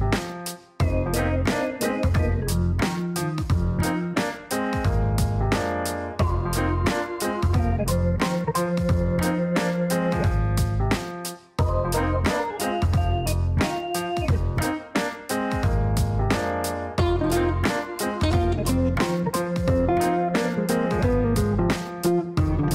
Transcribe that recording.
(no speech)